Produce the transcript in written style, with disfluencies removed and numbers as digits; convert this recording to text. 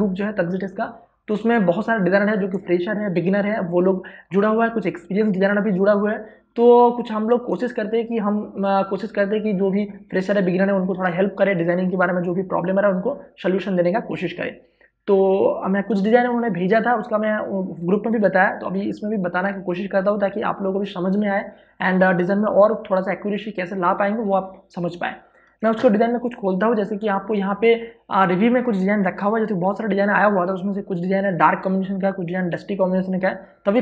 Group जो है तक्जिटेस का, तो उसमें बहुत सारे डिज़ाइनर है जो कि फ्रेशर है, बिगिनर है, वो लोग जुड़ा हुआ है, कुछ एक्सपीरियंस डिज़ाइनर भी जुड़ा हुआ है। तो कुछ हम लोग कोशिश करते हैं कि जो भी फ्रेशर है, बिगिनर है, उनको थोड़ा हेल्प करें, डिज़ाइनिंग के बारे में जो भी प्रॉब्लम है उनको सोल्यूशन देने का कोशिश करें। तो मैं कुछ डिज़ाइन उन्होंने भेजा था, उसका मैं ग्रुप में भी बताया, तो अभी इसमें भी बताने की कोशिश करता हूँ ताकि आप लोगों को भी समझ में आए एंड डिज़ाइन में और थोड़ा सा एक्यूरेसी कैसे ला पाएंगे वो आप समझ पाएँ। मैं उसको डिज़ाइन में कुछ खोलता हूँ, जैसे कि आपको यहाँ पे रिव्यू में कुछ डिज़ाइन रखा हुआ है, जैसे बहुत सारा डिज़ाइन आया हुआ था, उसमें से कुछ डिज़ाइन है डार्क कॉम्बिनेशन का, कुछ डिज़ाइन डस्टी कॉम्बिनेशन का है। तभी